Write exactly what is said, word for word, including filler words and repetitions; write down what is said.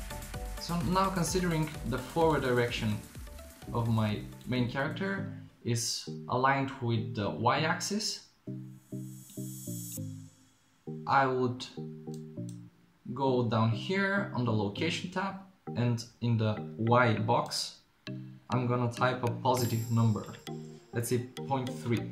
So now, considering the forward direction of my main character is aligned with the y-axis, I would go down here on the location tab, and in the Y box I'm gonna type a positive number, let's say zero point three.